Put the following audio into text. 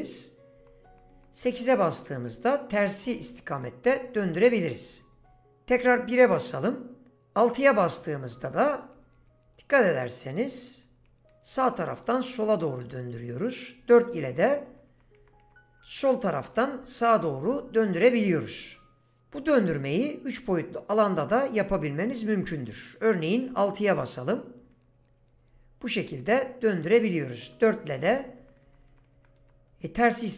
8'e bastığımızda tersi istikamette döndürebiliriz. Tekrar 1'e basalım. 6'ya bastığımızda da dikkat ederseniz sağ taraftan sola doğru döndürüyoruz. 4 ile de sol taraftan sağa doğru döndürebiliyoruz. Bu döndürmeyi 3 boyutlu alanda da yapabilmeniz mümkündür. Örneğin 6'ya basalım. Bu şekilde döndürebiliyoruz. 4 ile de tersi